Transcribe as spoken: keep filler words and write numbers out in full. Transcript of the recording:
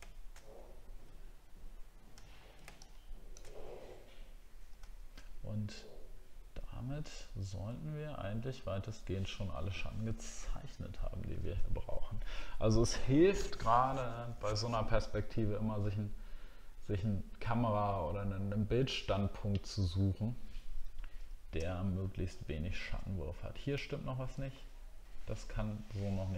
Und damit sollten wir eigentlich weitestgehend schon alle Schatten gezeichnet haben, die wir hier brauchen. Also es hilft gerade bei so einer Perspektive immer, sich ein sich eine Kamera oder einen Bildstandpunkt zu suchen, der möglichst wenig Schattenwurf hat. Hier stimmt noch was nicht. Das kann so noch nicht